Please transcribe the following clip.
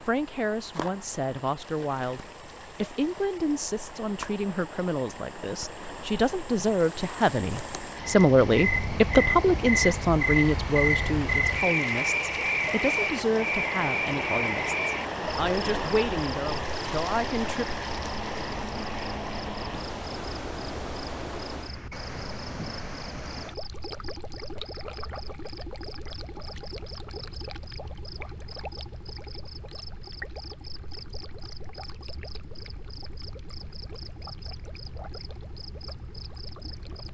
Frank Harris once said of Oscar Wilde, "If England insists on treating her criminals like this, she doesn't deserve to have any." Similarly, if the public insists on bringing its woes to its columnists, it doesn't deserve to have any columnists. I am just waiting till I can trip.